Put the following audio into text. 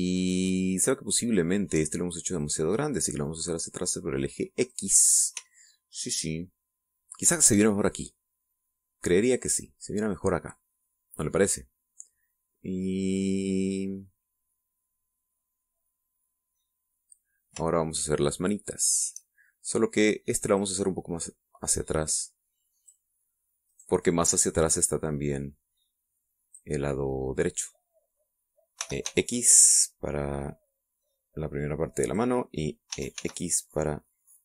Y sabe que posiblemente este lo hemos hecho demasiado grande, así que lo vamos a hacer hacia atrás por el eje X. Sí. Quizás se viera mejor aquí. Creería que sí, se viera mejor acá. ¿No le parece? Y ahora vamos a hacer las manitas. Solo que este lo vamos a hacer un poco más hacia atrás, porque más hacia atrás está también el lado derecho. X para la primera parte de la mano y X para